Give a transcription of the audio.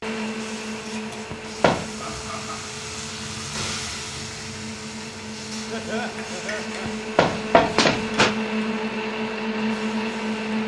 (no speech)